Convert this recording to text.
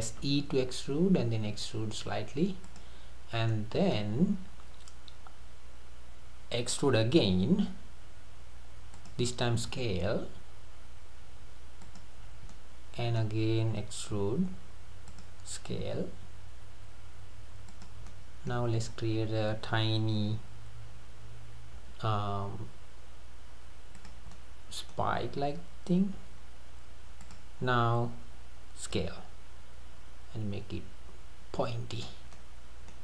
E to extrude and then extrude slightly and then extrude again, this time scale, and again extrude, scale. Now let's create a tiny spike like thing. Now scale and make it pointy.